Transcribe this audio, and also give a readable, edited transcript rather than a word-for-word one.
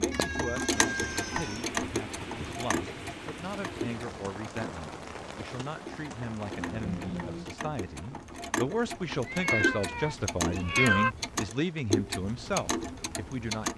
may be to us objects of pity, perhaps love, but not of anger or resentment. We shall not treat him like an enemy of society. The worst we shall think ourselves justified in doing is leaving him to himself, if we do not